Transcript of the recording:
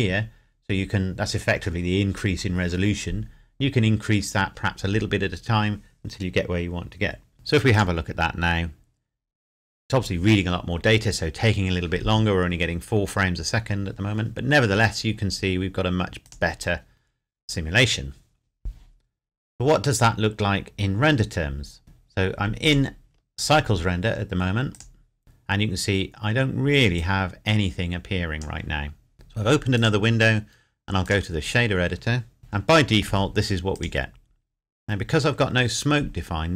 here. So you can, that's effectively the increase in resolution. You can increase that perhaps a little bit at a time until you get where you want to get. So if we have a look at that now, it's obviously reading a lot more data, so taking a little bit longer. We're only getting 4 frames a second at the moment, but nevertheless you can see we've got a much better simulation. So what does that look like in render terms? So I'm in cycles render at the moment, and you can see I don't really have anything appearing right now. So I've opened another window and I'll go to the shader editor, and by default this is what we get. Now because I've got no smoke defined,